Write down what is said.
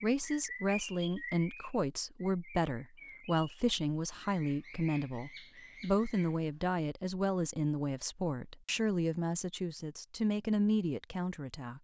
Races, wrestling, and quoits were better, while fishing was highly commendable, both in the way of diet as well as in the way of sport. Shirley of Massachusetts to make an immediate counterattack.